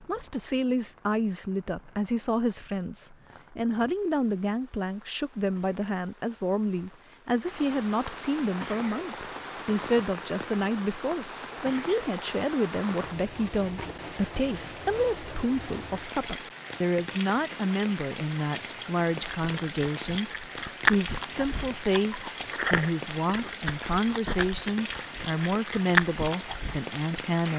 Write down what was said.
Master Cele's eyes lit up as he saw his friends, and hurrying down the gangplank shook them by the hand as warmly as if he had not seen them for a month, instead of just the night before, when he had shared with them what Becky termed a taste, a mere spoonful of supper. There is not a member in that large congregation whose simple faith and whose walk and conversation are more commendable than Aunt Hannah's.